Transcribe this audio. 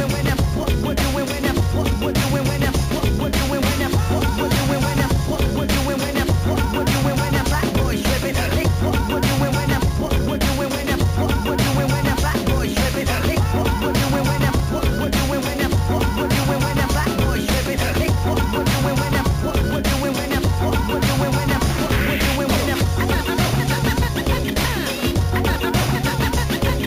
(no speech)